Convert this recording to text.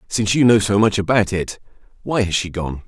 Since you know so much about it, why has she gone?